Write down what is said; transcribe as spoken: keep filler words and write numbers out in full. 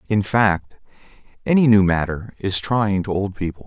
In fact, any new matter is trying to old people.